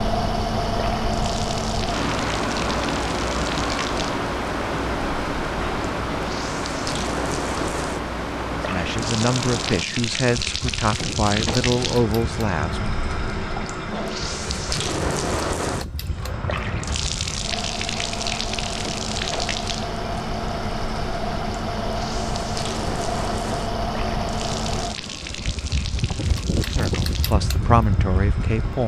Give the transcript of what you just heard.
Flashing the number of fish whose heads were topped by little oval slabs. Plus the promontory of Cape Horn.